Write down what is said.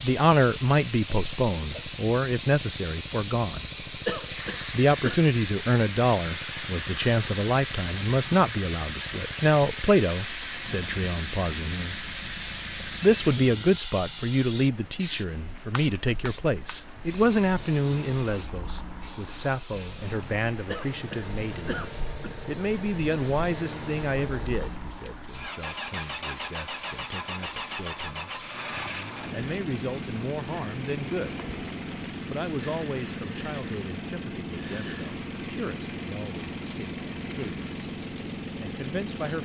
the honor might be postponed, or, if necessary, foregone. The opportunity to earn $1 was the chance of a lifetime and must not be allowed to slip. "Now, Plato," said Tryon, pausing here, "this would be a good spot for you to leave the teacher and for me to take your place." It was an afternoon in Lesbos, with Sappho and her band of appreciative maidens. "It may be the unwisest thing I ever did," he said to himself, turning to his desk and taking up a quill pen, "and may result in more harm than good. But I was always from childhood in sympathy with Demeter, purest of all the escaped Skates, and convinced by her